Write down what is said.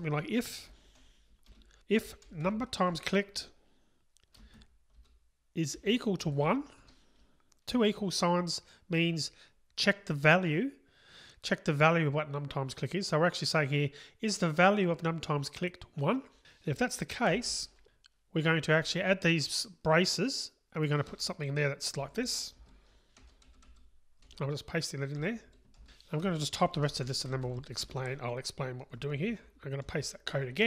something like if number times clicked is equal to 1, 2 equal signs means check the value of what num times click is. So we're actually saying here, is the value of num times clicked 1? And if that's the case, we're going to actually add these braces and we're going to put something in there that's like this. I'm just pasting it in there. I'm going to just type the rest of this and then I'll explain what we're doing here. I'm going to paste that code again.